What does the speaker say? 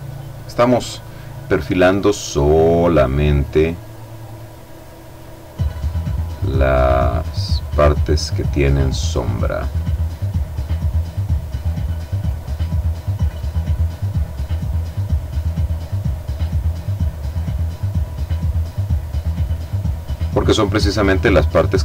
Estamos perfilando solamente las partes que tienen sombra. Porque son precisamente las partes